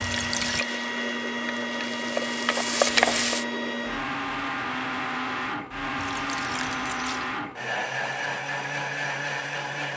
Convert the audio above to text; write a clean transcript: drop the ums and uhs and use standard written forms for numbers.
(no speech)